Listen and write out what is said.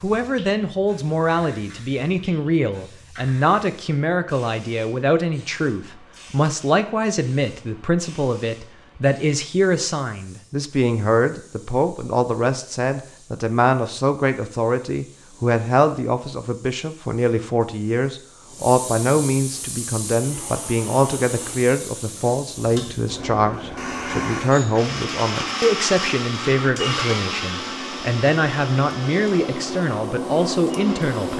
Whoever then holds morality to be anything real, and not a chimerical idea without any truth, must likewise admit the principle of it that is here assigned. This being heard, the Pope and all the rest said that a man of so great authority, who had held the office of a bishop for nearly 40 years, ought by no means to be condemned, but being altogether cleared of the faults laid to his charge, should return home with honor. No exception in favor of inclination, and then I have not merely external but also internal